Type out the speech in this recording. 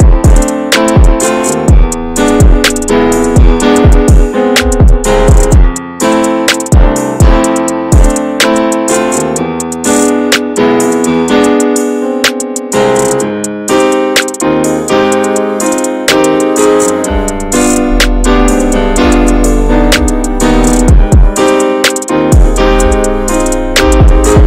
(no speech)